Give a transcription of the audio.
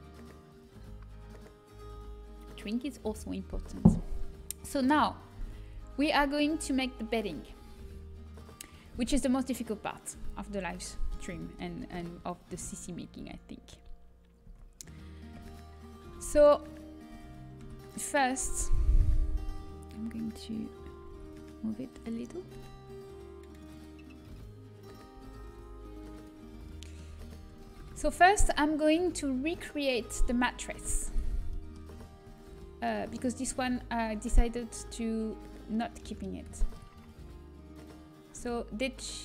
Drink is also important. So now we are going to make the betting, which is the most difficult part of the live stream and of the CC making, I think. So first, I'm going to move it a little. So first, I'm going to recreate the mattress because this one I decided to not keeping it. So